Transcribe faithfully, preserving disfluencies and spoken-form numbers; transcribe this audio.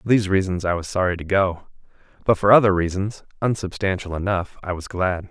these reasons I was sorry to go, but for other reasons, unsubstantial enough, I was glad.